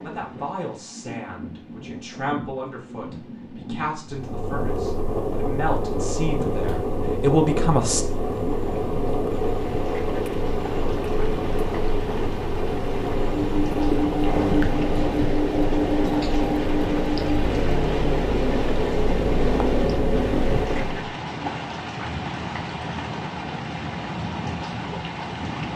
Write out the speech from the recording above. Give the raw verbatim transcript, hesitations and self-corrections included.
Let that vile sand, which you trample underfoot, be cast into the furnace, and melt and seethe there. It will become a... St